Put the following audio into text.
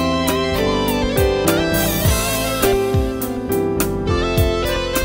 (no speech)